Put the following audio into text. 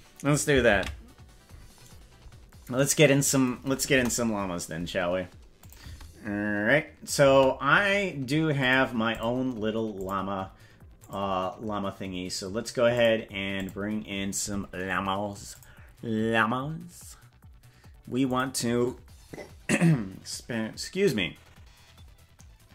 Let's do that. Let's get in some llamas then, shall we? Alright, so I do have my own little llama thingy, so let's go ahead and bring in some llamas. We want to excuse me.